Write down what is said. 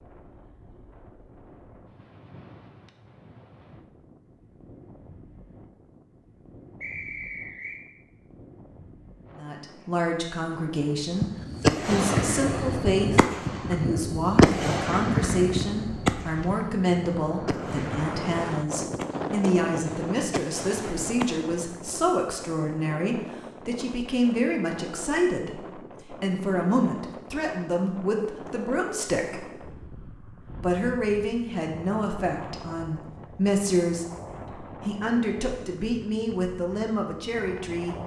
That large congregation whose simple faith and whose walk and conversation are more commendable than Aunt Hannah's. In the eyes of the mistress, this procedure was so extraordinary that she became very much excited, and for a moment threatened them with the broomstick. But her raving had no effect on Messrs. He undertook to beat me with the limb of a cherry tree